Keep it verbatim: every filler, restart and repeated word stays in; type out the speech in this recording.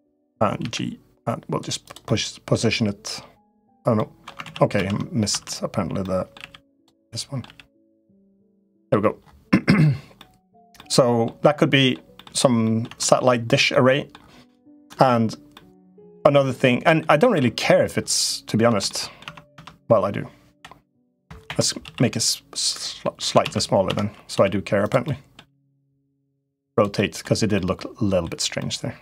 and G. And we'll just push position it. Oh no. Okay, I missed apparently the this one. There we go. So that could be some satellite dish array. And another thing, and I don't really care if it's, to be honest. Well, I do. Let's make it sl slightly smaller then, so I do care apparently. Rotate, because it did look a little bit strange there.